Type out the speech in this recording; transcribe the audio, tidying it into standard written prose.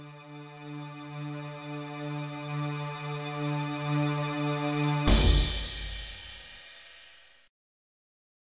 (no speech)